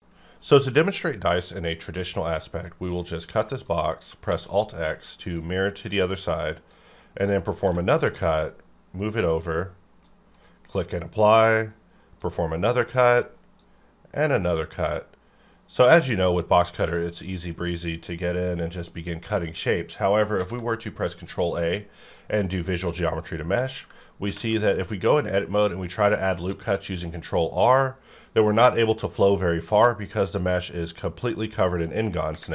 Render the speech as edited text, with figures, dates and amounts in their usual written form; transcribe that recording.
So to demonstrate dice in a traditional aspect, we will just cut this box, press Alt-X to mirror to the other side, and then perform another cut, move it over, click and apply, perform another cut, and another cut. So as you know, with Box Cutter, it's easy breezy to get in and just begin cutting shapes. However, if we were to press Ctrl-A and do Visual Geometry to Mesh, we see that if we go in edit mode and we try to add loop cuts using Ctrl-R, that we're not able to flow very far because the mesh is completely covered in Ingon snakes.